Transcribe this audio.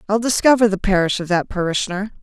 I'll discover the parish of that parishioner.